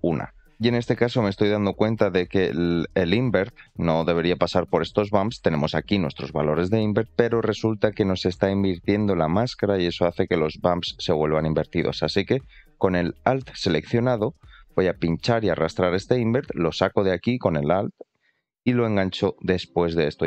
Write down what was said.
una. Y en este caso me estoy dando cuenta de que el invert no debería pasar por estos bumps. Tenemos aquí nuestros valores de invert, pero resulta que nos está invirtiendo la máscara y eso hace que los bumps se vuelvan invertidos. Así que con el Alt seleccionado voy a pinchar y arrastrar este invert, lo saco de aquí con el Alt y lo engancho después de esto.